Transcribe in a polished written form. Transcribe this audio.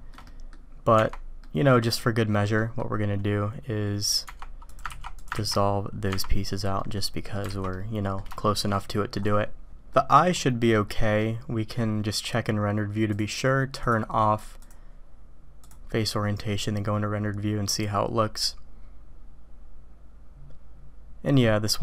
But, you know, just for good measure, what we're going to do is dissolve those pieces out just because we're, you know, close enough to it to do it. The eye should be okay. We can just check in rendered view to be sure, turn off face orientation, then go into rendered view and see how it looks. And yeah, this